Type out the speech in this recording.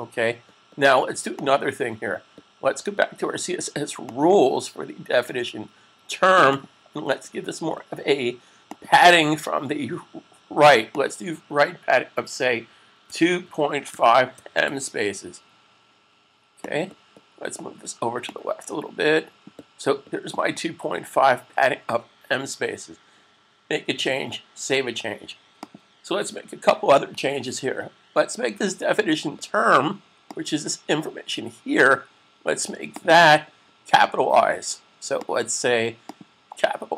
Okay, now let's do another thing here. Let's go back to our CSS rules for the definition term, and let's give this more of a padding from the right. Let's do right padding of, say, 2.5 M spaces. Okay, let's move this over to the left a little bit. So there's my 2.5 padding of M spaces. Make a change, save a change. So let's make a couple other changes here. Let's make this definition term, which is this information here, let's make that capitalize. So let's say capital